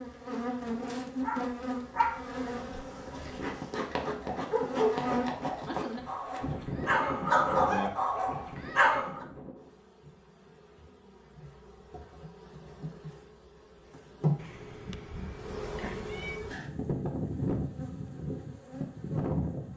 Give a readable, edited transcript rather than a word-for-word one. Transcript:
Yeah.